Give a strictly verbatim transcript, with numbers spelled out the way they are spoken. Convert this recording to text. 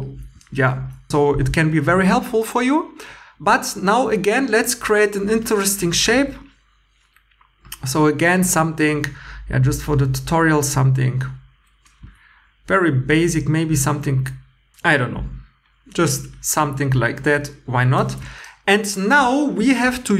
yeah, so it can be very helpful for you. But now again, let's create an interesting shape. So again, something, yeah, just for the tutorial, something very basic, maybe something, I don't know, just something like that. Why not? And now we have to